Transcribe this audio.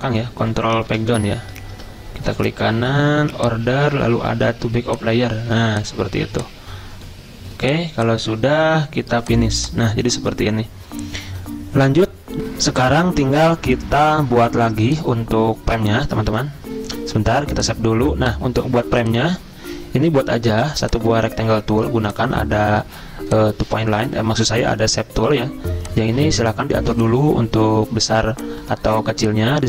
ya, kontrol background ya. Kita klik kanan, order, lalu ada to back of layer. Nah, seperti itu. Oke, kalau sudah kita finish. Nah, jadi seperti ini. Lanjut, sekarang tinggal kita buat lagi untuk frame-nya, teman-teman. Sebentar, kita save dulu. Nah, untuk buat frame-nya, ini buat aja satu buah rectangle tool, gunakan ada 2 point line, maksud saya ada shape tool ya. Yang ini silahkan diatur dulu untuk besar atau kecilnya.